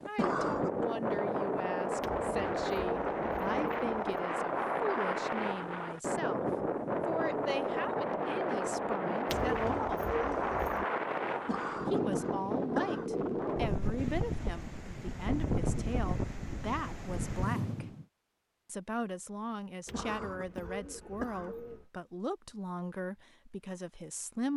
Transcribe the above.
I don't wonder you ask, said she. I think it is a foolish name myself, for they haven't any spines at all. He was all white, every bit of him. The end of his tail, that was black. It's about as long as Chatterer the Red Squirrel, but looked longer because of his slim